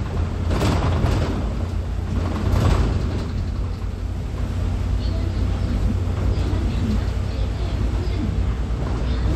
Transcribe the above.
(no speech)